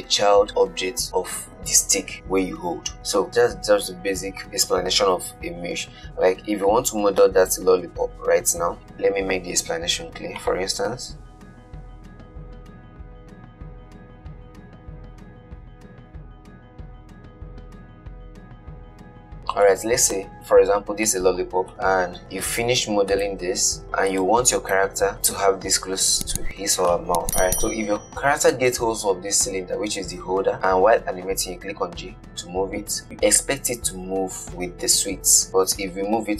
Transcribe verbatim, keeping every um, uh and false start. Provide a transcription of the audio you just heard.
child object of the stick where you hold. So that's just the basic explanation of a mesh. Like if you want to model that lollipop right now, let me make the explanation clear. For instance, alright, let's say for example this is a lollipop and you finish modeling this and you want your character to have this close to his or her mouth. Alright, so if your character gets hold of this cylinder, which is the holder, and while animating you click on G to move it, you expect it to move with the sweets. But if you move it